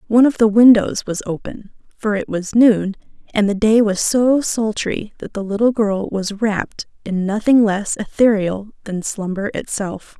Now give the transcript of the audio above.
One of the windows was open, for it was noon, and the day was so sultry that the little girl was wrapped in nothing less ethereal than slumber itself.